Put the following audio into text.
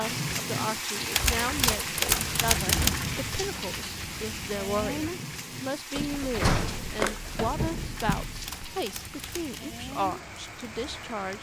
of the arches is now met by lava. The pinnacles with their worry must be removed and water spouts placed between each arch to discharge